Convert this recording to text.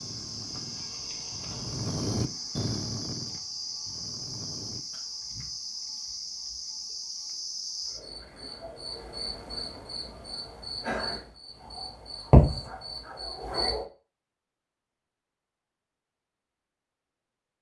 (no speech)